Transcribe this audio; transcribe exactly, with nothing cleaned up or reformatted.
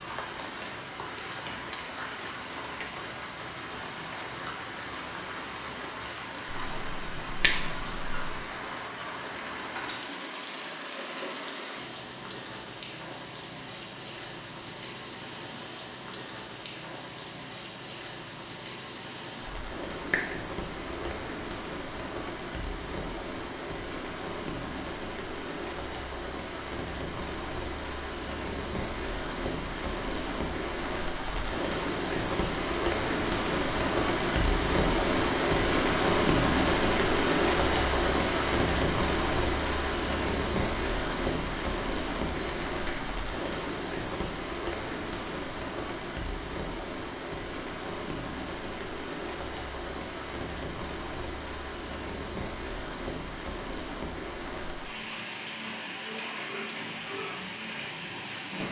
(no speech)